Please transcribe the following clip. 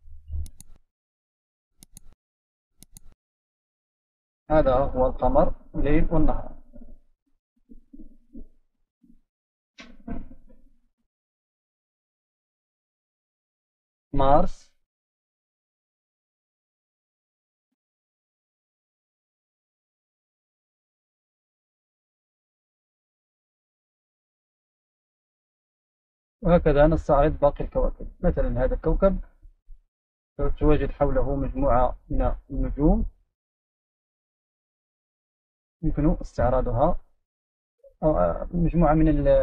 هذا هو القمر الليل والنهار. مارس وهكذا نستعرض باقي الكواكب. مثلا هذا الكوكب تتواجد حوله مجموعة من النجوم يمكن استعراضها، أو مجموعة من